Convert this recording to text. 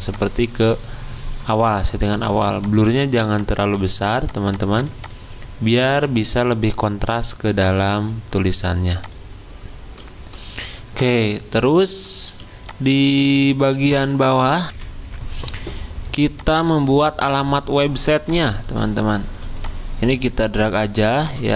seperti ke awal, settingan awal. Blurnya jangan terlalu besar teman-teman, biar bisa lebih kontras ke dalam tulisannya. Oke, terus di bagian bawah kita membuat alamat websitenya teman-teman. Ini kita drag aja ya.